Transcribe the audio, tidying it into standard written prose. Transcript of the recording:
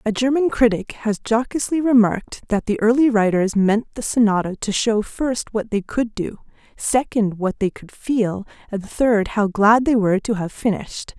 A German critic has jocosely remarked that the early writers meant the sonata to show first what they could do, second what they could feel, and third how glad they were to have finished.